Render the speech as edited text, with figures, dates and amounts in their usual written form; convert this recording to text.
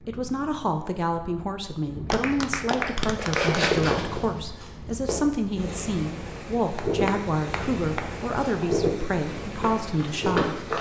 It was not a halt the galloping horse had made, but only a slight departure from his direct course, as if something he had seen wolf, jaguar, cougar, or other beast of prey had caused him to shy.